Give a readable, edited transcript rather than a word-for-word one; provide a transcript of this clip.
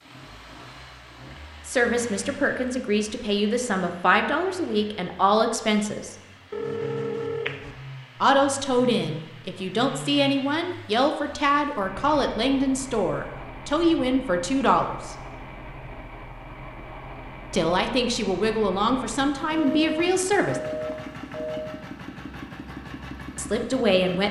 Service Mr. Perkins agrees to pay you the sum of $5 a week and all expenses. Auto's towed in. If you don't see anyone, yell for Tad or call at Langdon's store. Tow you in for $2. Till I think she will wiggle along for some time and be of real service. Slipped away and went